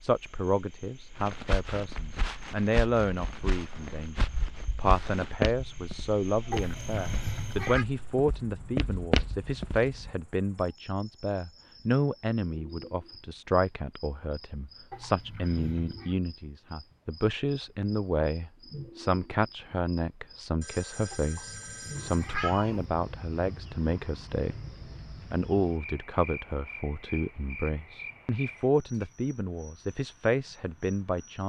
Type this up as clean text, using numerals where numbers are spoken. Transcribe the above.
Such prerogatives have fair persons, and they alone are free from danger. Parthenopaeus was so lovely and fair, that when he fought in the Theban wars, if his face had been by chance bare, no enemy would offer to strike at or hurt him. Such immunities hath the bushes in the way. Some catch her neck, some kiss her face, some twine about her legs to make her stay, and all did covet her for to embrace. When he fought in the Theban wars, if his face had been by chance